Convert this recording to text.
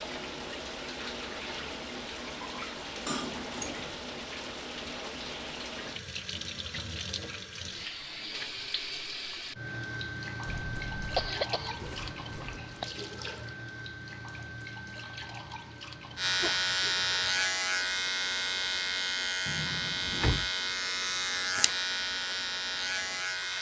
(no speech)